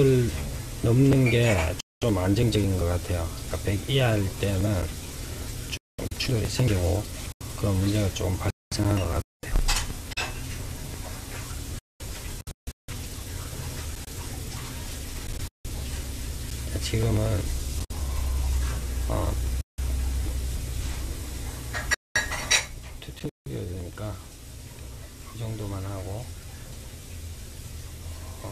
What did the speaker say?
넘는 게 좀 안정적인 것 같아요. 그러니까 100 이하일 때는 좀 충돌이 생기고 그런 문제가 좀 발생하는 것 같아요. 지금은 튜닝이 되니까 이 정도만 하고